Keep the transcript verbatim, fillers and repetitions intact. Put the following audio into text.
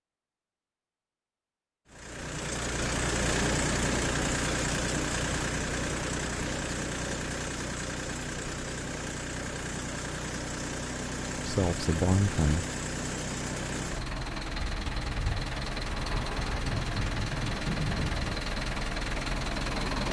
Solves the blind thing.